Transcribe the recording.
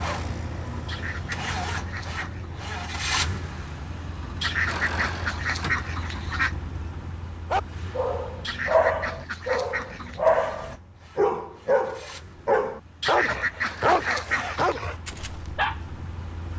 (no speech)